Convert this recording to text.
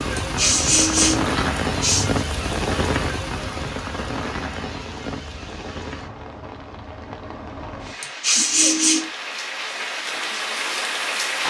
(no speech)